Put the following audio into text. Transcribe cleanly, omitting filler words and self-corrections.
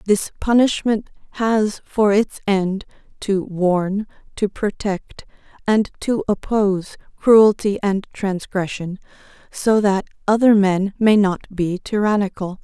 This punishment has for its end to warn, to protect, and to oppose cruelty and transgression, so that other men may not be tyrannical.